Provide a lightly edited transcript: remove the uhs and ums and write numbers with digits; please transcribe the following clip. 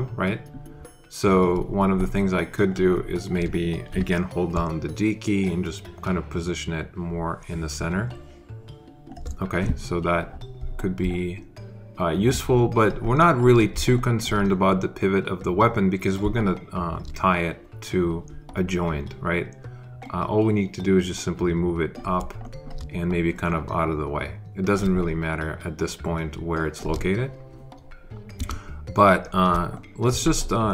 right? So one of the things I could do is maybe, again, hold down the D key and just kind of position it more in the center. Okay, so that could be useful, but we're not really too concerned about the pivot of the weapon because we're gonna tie it to a joint, right? All we need to do is just simply move it up and maybe kind of out of the way. It doesn't really matter at this point where it's located. But let's just